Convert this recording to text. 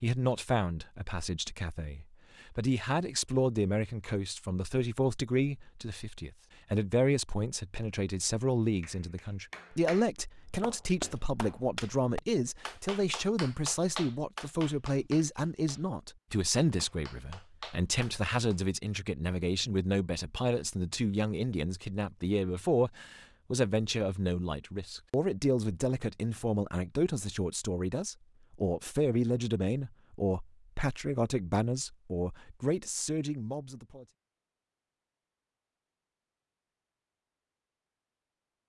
He had not found a passage to Cathay, but he had explored the American coast from the 34th degree to the 50th, and at various points had penetrated several leagues into the country. The elect cannot teach the public what the drama is till they show them precisely what the photoplay is and is not. To ascend this great river, and tempt the hazards of its intricate navigation with no better pilots than the 2 young Indians kidnapped the year before, was a venture of no light risk. Or it deals with delicate informal anecdote as the short story does, or fairy legerdemain, or patriotic banners, or great surging mobs of the politics.